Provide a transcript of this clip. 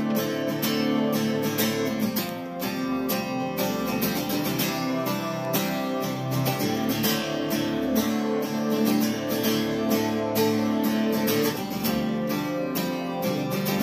(no speech)